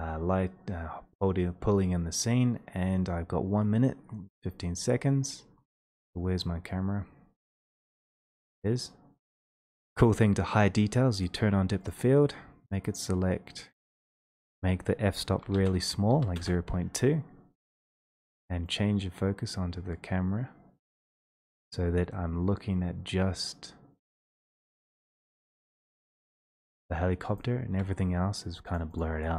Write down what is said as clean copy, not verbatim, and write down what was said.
light pulling in the scene, and I've got 1 minute 15 seconds. Where's my camera? Is cool thing to hide details. You turn on depth of field, make it select, make the f-stop really small, like 0.2, and change your focus onto the camera so that I'm looking at just the helicopter and everything else is kind of blurred out.